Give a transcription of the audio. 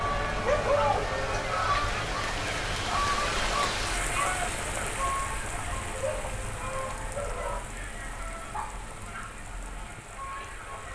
(no speech)